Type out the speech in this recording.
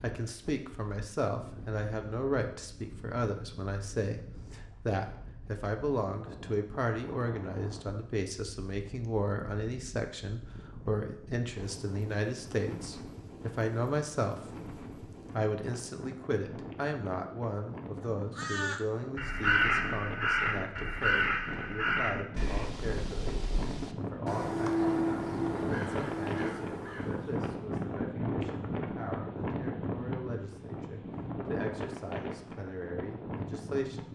I can speak for myself, and I have no right to speak for others when I say that if I belonged to a party organized on the basis of making war on any section or interest in the United States, if I know myself, I would instantly quit it. I am not one of those who would willingly see this Congress enact a code to be applied to all territories for all times. But this was the recognition of the power of the territorial legislature to exercise plenary legislation.